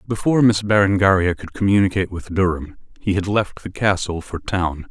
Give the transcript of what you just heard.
Before Miss Berengaria could communicate with Durham, he had left the castle for town.